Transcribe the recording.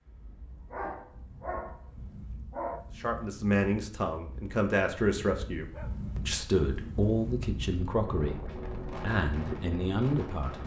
sharpness Manning's tongue and come to Asterisk's rescue. Stood all the kitchen crockery, and in the under part